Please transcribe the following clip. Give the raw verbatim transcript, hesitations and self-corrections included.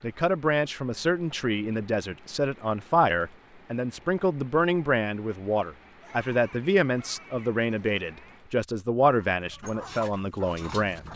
They cut a branch from a certain tree in the desert, set it on fire, and then sprinkled the burning brand with water. After that, the vehemence of the rain abated, just as the water vanished when it fell on the glowing brand.